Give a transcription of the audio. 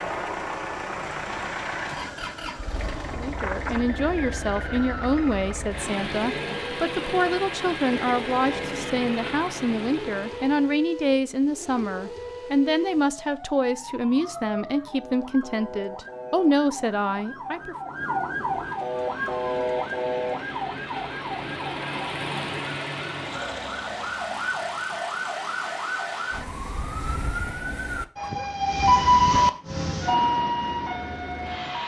And enjoy yourself in your own way, said Santa. But the poor little children are obliged to stay in the house in the winter and on rainy days in the summer, and then they must have toys to amuse them and keep them contented. Oh no, said I prefer...